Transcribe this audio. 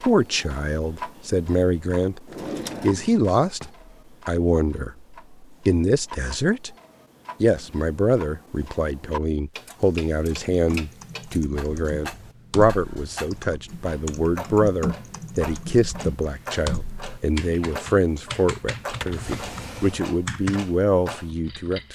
"Poor child," said Mary Grant. "Is he lost, I wonder, in this desert?" "Yes, my brother," replied Toline, holding out his hand to little Grant. Robert was so touched by the word brother that he kissed the black child, and they were friends forthwith, which it would be well for you to rectify.